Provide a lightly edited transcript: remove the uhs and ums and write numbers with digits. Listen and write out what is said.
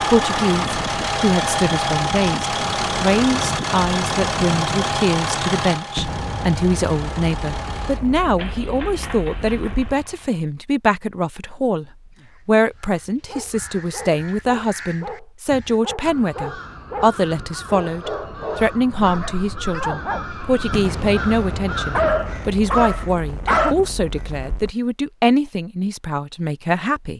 Portuguese, who had stood as one dazed, raised eyes that brimmed with tears to the bench and to his old neighbour. But now he almost thought that it would be better for him to be back at Rufford Hall, where at present his sister was staying with her husband, Sir George Penwether. Other letters followed, threatening harm to his children. Portuguese paid no attention, but his wife worried, also declared that he would do anything in his power to make her happy.